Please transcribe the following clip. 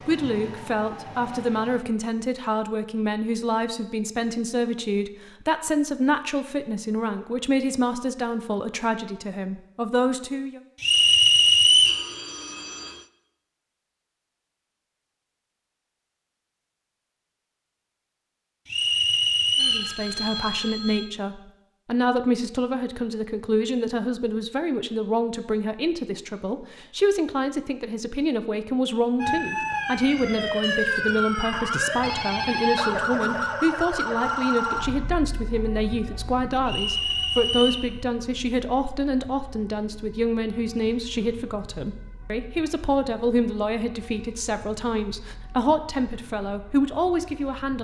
Good Luke felt, after the manner of contented, hard-working men whose lives have been spent in servitude, that sense of natural fitness in rank which made his master's downfall a tragedy to him. Of those two young... space to her passionate nature. And now that Mrs. Tulliver had come to the conclusion that her husband was very much in the wrong to bring her into this trouble, she was inclined to think that his opinion of Wakem was wrong too, and he would never go and bid for the mill on purpose to spite her, an innocent woman, who thought it likely enough that she had danced with him in their youth at Squire Darley's, for at those big dances she had often and often danced with young men whose names she had forgotten. He was a poor devil whom the lawyer had defeated several times, a hot-tempered fellow who would always give you a hand